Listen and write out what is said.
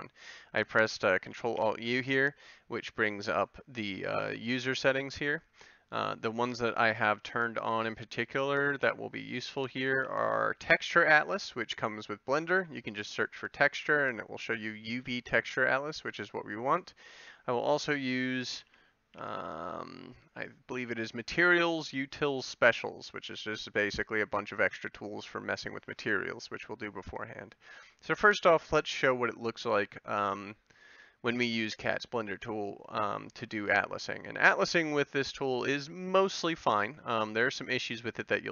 I pressed Control-Alt-U here, which brings up the user settings here. The ones that I have turned on in particular that will be useful here are Texture Atlas, which comes with Blender. You can just search for texture and it will show you UV Texture Atlas, which is what we want. I will also use, I believe it is Materials Utils Specials, which is just basically a bunch of extra tools for messing with materials, which we'll do beforehand. So first off, let's show what it looks like when we use Cat's Blender tool to do atlasing. And atlasing with this tool is mostly fine. There are some issues with it that you'll